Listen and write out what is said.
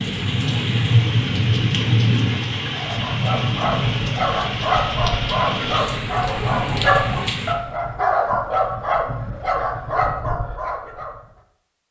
(no speech)